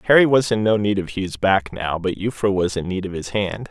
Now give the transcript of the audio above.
Harry was in no need of Hugh's back now, but Euphrol was in need of his hand.